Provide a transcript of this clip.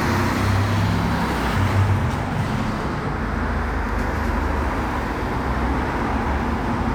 (no speech)